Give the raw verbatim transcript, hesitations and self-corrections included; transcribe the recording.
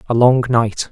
A long night.